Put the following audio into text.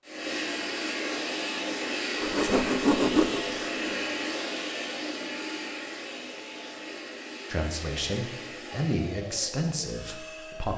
Translation: Any extensive